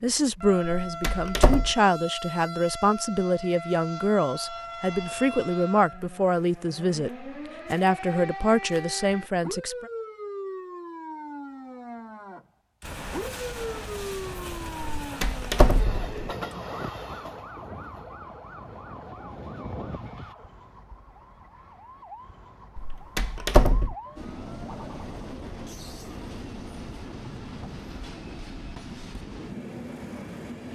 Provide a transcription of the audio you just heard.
Mrs. Bruner has become too childish to have the responsibility of young girls, had been frequently remarked before Aletha's visit, and after her departure the same friends expressed.